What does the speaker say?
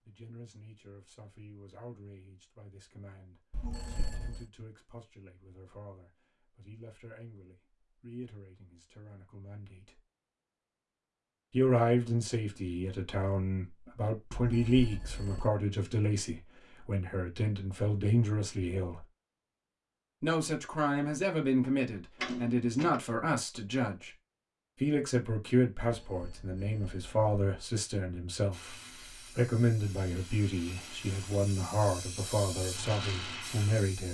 The generous nature of Sophie was outraged by this command. She attempted to expostulate with her father, but he left her angrily, reiterating his tyrannical mandate. He arrived in safety at a town about 20 leagues from the cottage of de Lacy, when her attendant fell dangerously ill. No such crime has ever been committed, and it is not for us to judge. Felix had procured passports in the name of his father, sister, and himself. Recommended by her beauty, she had won the heart of the father of Sophie, who married her.